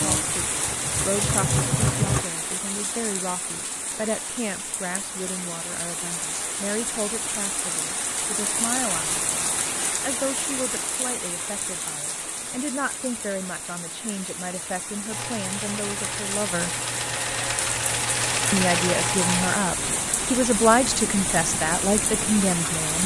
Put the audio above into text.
tall creek. Road crosses steep mountains and is very rocky, but at camp, grass, wood, and water are abundant. Mary told it craftily, with a smile on her face, as though she were but slightly affected by it, and did not think very much on the change it might effect in her plans and those of her lover. The idea of giving her up. He was obliged to confess that, like the condemned man,